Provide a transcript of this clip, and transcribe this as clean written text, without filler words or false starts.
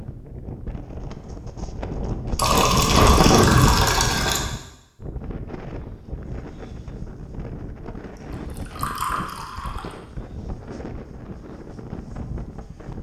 (no speech)